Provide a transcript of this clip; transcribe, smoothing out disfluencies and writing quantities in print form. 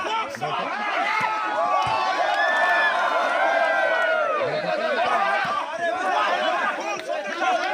(no speech)